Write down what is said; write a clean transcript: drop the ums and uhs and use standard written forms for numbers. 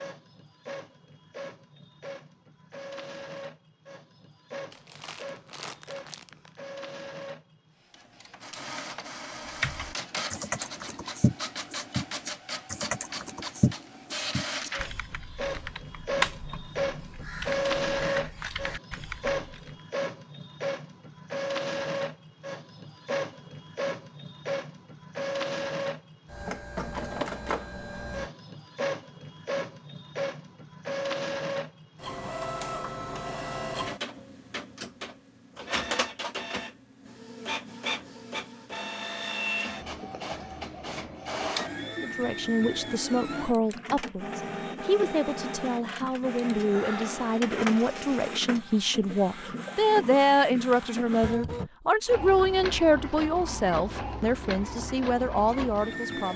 Direction in which the smoke curled upwards, he was able to tell how the wind blew and decided in what direction he should walk. There, interrupted her mother. Aren't you growing uncharitable yourself? Their friends to see whether all the articles